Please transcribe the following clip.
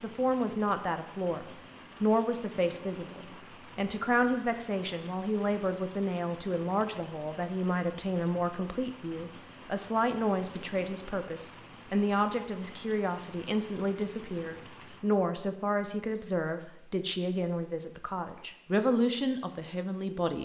The form was not that of Flora, nor was the face visible, and to crown his vexation, while he labored with the nail to enlarge the hole that he might obtain a more complete view, a slight noise betrayed his purpose, and the object of his curiosity instantly disappeared, nor, so far as he could observe, did she again revisit the cottage. Revolution of the heavenly body.